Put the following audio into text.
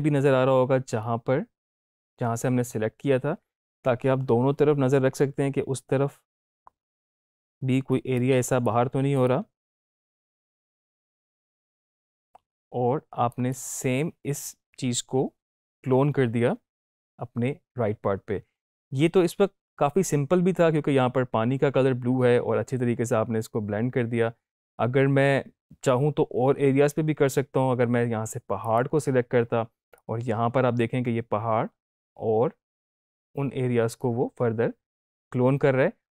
भी नज़र आ रहा होगा जहाँ से हमने सिलेक्ट किया था, ताकि आप दोनों तरफ नज़र रख सकते हैं कि उस तरफ भी कोई एरिया ऐसा बाहर तो नहीं हो रहा। और आपने सेम इस चीज़ को क्लोन कर दिया अपने राइट पार्ट पे। ये तो इस वक्त काफ़ी सिंपल भी था क्योंकि यहाँ पर पानी का कलर ब्लू है और अच्छी तरीके से आपने इसको ब्लेंड कर दिया। अगर मैं चाहूँ तो और एरियाज़ पे भी कर सकता हूँ। अगर मैं यहाँ से पहाड़ को सिलेक्ट करता और यहाँ पर आप देखें कि ये पहाड़ और उन एरियाज़ को वो फर्दर क्लोन कर रहा है,